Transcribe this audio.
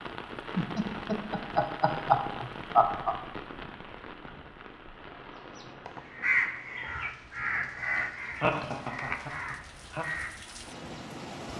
(no speech)